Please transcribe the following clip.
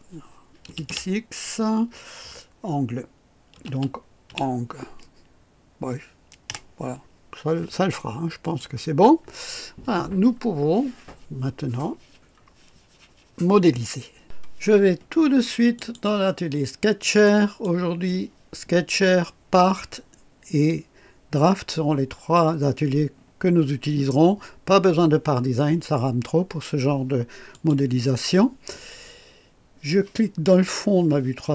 XX, angle. Donc angle. Bref, voilà. Ça le fera, hein. Je pense que c'est bon. Voilà, nous pouvons maintenant modéliser. Je vais tout de suite dans l'atelier Sketcher. Aujourd'hui, Sketcher, Part et Draft seront les trois ateliers que nous utiliserons. Pas besoin de Part Design, ça rame trop pour ce genre de modélisation. Je clique dans le fond de ma vue 3D.